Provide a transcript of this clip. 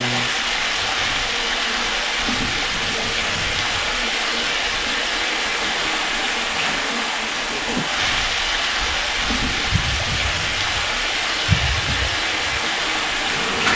(no speech)